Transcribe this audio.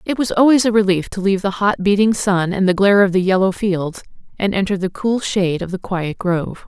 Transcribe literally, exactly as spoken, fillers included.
It was always a relief to leave the hot beating sun and the glare of the yellow fields and enter the cool shade of the quiet grove.